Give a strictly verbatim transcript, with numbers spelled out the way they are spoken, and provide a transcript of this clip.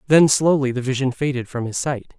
Then slowly the vision faded from his sight.